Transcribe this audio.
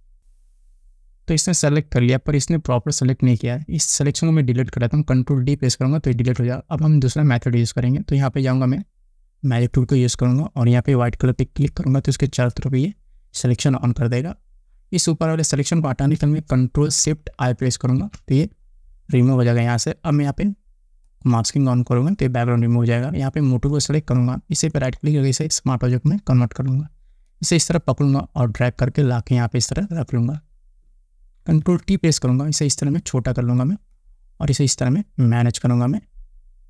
तो इसने सेलेक्ट कर लिया पर इसने प्रॉपर सेलेक्ट नहीं किया है। इस सिलेक्शन को मैं डिलीट कर देता हूँ, Ctrl+D प्रेस करूँगा तो ये डिलीट हो जाएगा। अब हम दूसरा मेथड यूज़ करेंगे। तो यहाँ पे जाऊँगा, मैं मैजिक टूल को यूज़ करूँगा और यहाँ पे व्हाइट कलर पे क्लिक करूँगा तो इसके चारों तरफ ये सिलेक्शन ऑन कर देगा। इस ऊपर वाले सिलेक्शन को हटाने के लिए मैं Ctrl+Shift+I प्रेस करूँगा तो ये रिमूव हो जाएगा यहाँ से। अब मैं यहाँ पे मास्किंग ऑन करूँगा तो ये बैकग्राउंड रिमूव हो जाएगा। यहाँ पे मोटो को सेलेक्ट करूँगा, इसे पे राइट क्लिक करके इसे स्मार्ट ऑब्जेक्ट में कन्वर्ट कर लूँगा। इसे इस तरह पकड़ूंगा और ड्रैग करके ला के यहाँ पे इस तरह रख लूँगा। Ctrl+T प्रेस करूँगा, इसे इस तरह में छोटा कर लूँगा मैं और इसे इस तरह में मैनेज करूँगा मैं।